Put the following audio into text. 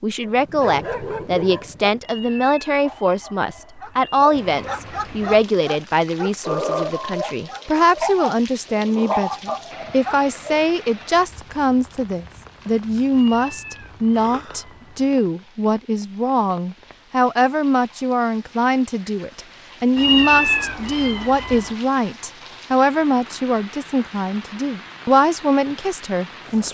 We should recollect that the extent of the military force must, at all events, be regulated by the resources of the country. Perhaps you will understand me better if I say it just comes to this, that you must not do what is wrong, however much you are inclined to do it, and you must do what is right, however much you are disinclined to do. The wise woman kissed her and